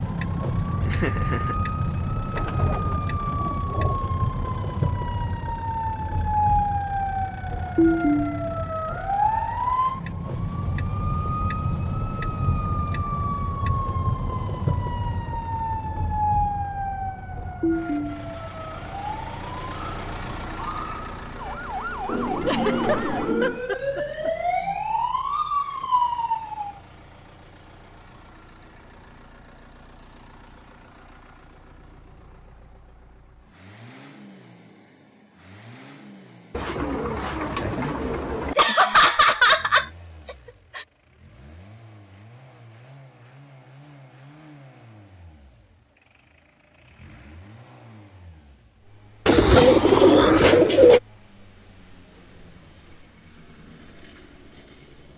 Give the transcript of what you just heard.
(no speech)